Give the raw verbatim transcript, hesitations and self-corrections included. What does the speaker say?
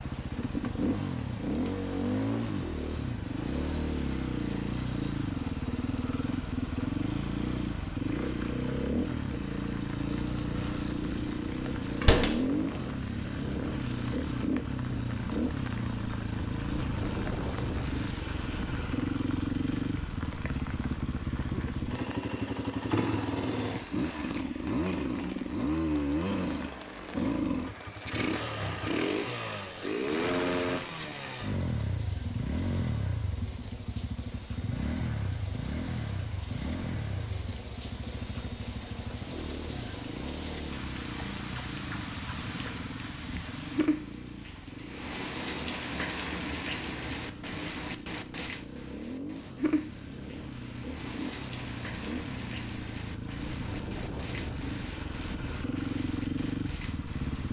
(no speech)